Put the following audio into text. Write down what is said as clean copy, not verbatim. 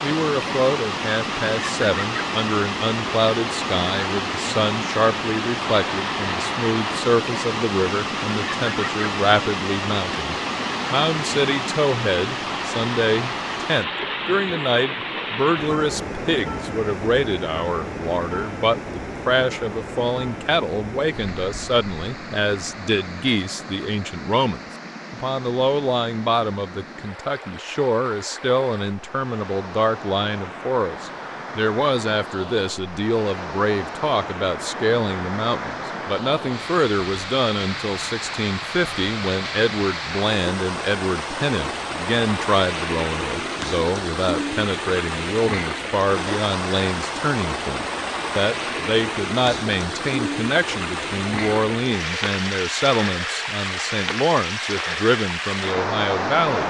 We were afloat at 7:30 under an unclouded sky, with the sun sharply reflected from the smooth surface of the river and the temperature rapidly mounting. Mound City Towhead, Sunday, 10th. During the night, burglarious pigs would have raided our larder, but the crash of a falling kettle wakened us suddenly, as did geese the ancient Romans. Upon the low-lying bottom of the Kentucky shore is still an interminable dark line of forest. There was after this a deal of brave talk about scaling the mountains, but nothing further was done until 1650, when Edward Bland and Edward Pennant again tried the Roanoke, though without penetrating the wilderness far beyond Lane's turning point, that they could not maintain connection between New Orleans and their settlements on the St. Lawrence if driven from the Ohio Valley.